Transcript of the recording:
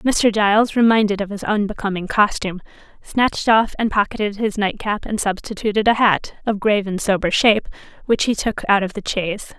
Mr. Giles, reminded of his unbecoming costume, snatched off and pocketed his nightcap and substituted a hat, of grave and sober shape, which he took out of the chaise.